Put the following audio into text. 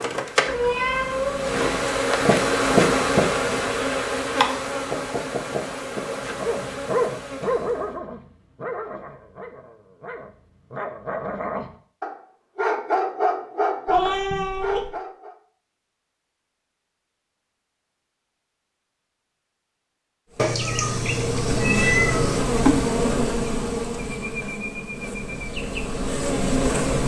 (no speech)